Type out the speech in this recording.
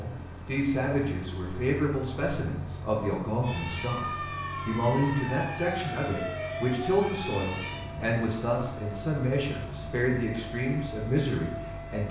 These savages were favorable specimens of the Algonquin stock, belonging to that section of it which tilled the soil and was thus in some measure spared the extremes of misery